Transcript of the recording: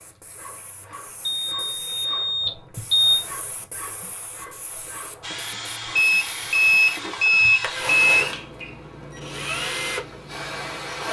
(no speech)